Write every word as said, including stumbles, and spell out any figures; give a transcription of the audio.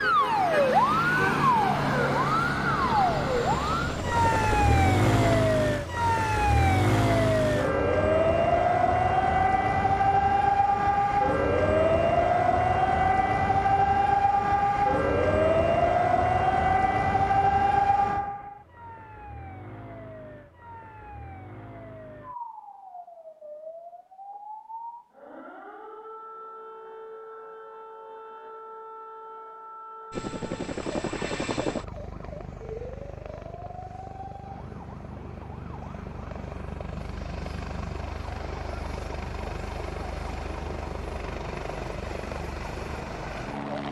(no speech)